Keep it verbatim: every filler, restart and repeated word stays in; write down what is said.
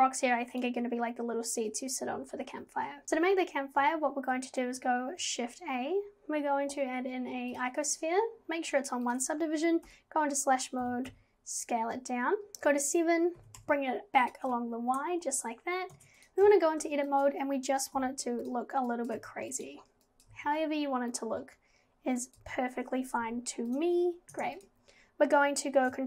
Rocks here I think are going to be like the little seats you sit on for the campfire. So to make the campfire, what we're going to do is go Shift A. We're going to add in a icosphere, make sure it's on one subdivision, go into slash mode, scale it down, go to seven, bring it back along the Y just like that. We want to go into edit mode and we just want it to look a little bit crazy. However you want it to look is perfectly fine to me. Great. We're going to go